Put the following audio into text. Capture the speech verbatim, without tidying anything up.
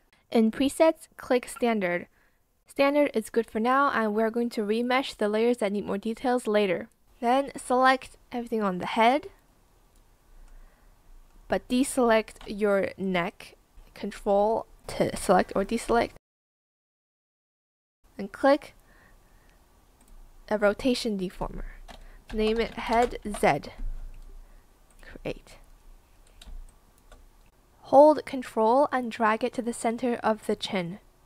In Presets, click Standard. Standard is good for now, and we're going to remesh the layers that need more details later. Then select everything on the head, but deselect your neck. Control to select or deselect. And click a rotation deformer. Name it Head Z. Create. Hold Control and drag it to the center of the chin.